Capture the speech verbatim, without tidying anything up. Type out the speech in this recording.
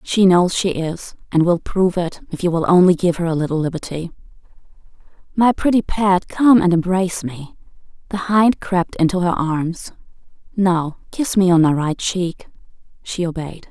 She knows she is, and will prove it if you will only give her a little liberty. My pretty pet, come and embrace me. The hind crept into her arms. Now, kiss me on my right cheek. She obeyed.